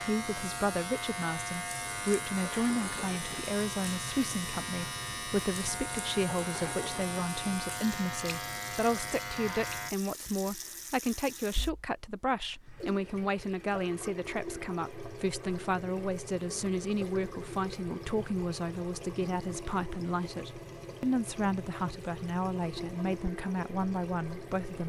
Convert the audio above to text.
He, with his brother Richard Marsden, worked in a joint-owned claim to the Arizona Sluicing Company, with the respective shareholders of which they were on terms of intimacy. But I'll stick to you, Dick, and what's more, I can take you a shortcut to the brush, and we can wait in a gully and see the traps come up. First thing Father always did as soon as any work or fighting or talking was over was to get out his pipe and light it. Indians surrounded the hut about an hour later and made them come out one by one, both of them